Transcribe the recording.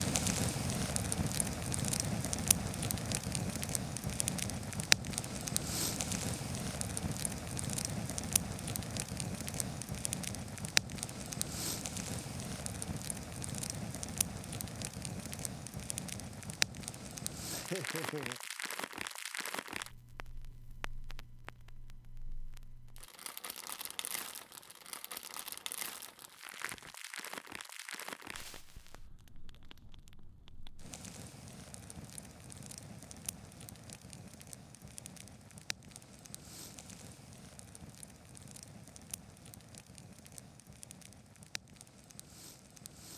(no speech)